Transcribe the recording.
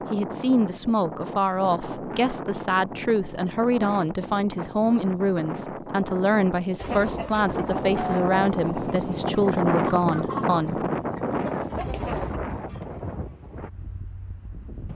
He had seen the smoke afar off, guessed the sad truth, and hurried on to find his home in ruins, and to learn by his first glance at the faces around him that his children were gone.